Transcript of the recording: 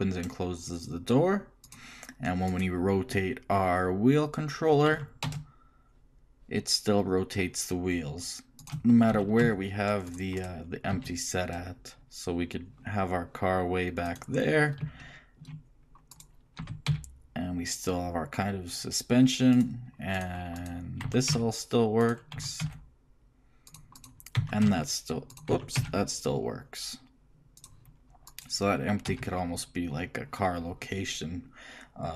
opens and closes the door. And when we rotate our wheel controller, it still rotates the wheels, no matter where we have the empty set at. So we could have our car way back there, and we still have our kind of suspension, and this all still works, and that still works. So that empty could almost be like a car location